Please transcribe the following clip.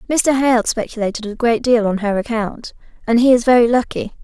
Mr. Hale speculated a great deal on her account, and he is very lucky.